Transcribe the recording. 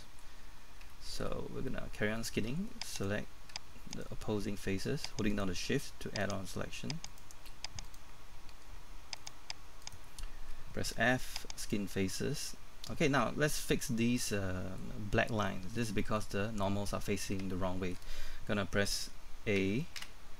So we're gonna carry on skinning. Select the opposing faces, holding down the shift to add on selection. Press F, skin faces. Okay, now let's fix these black lines. This is because the normals are facing the wrong way. Gonna press A,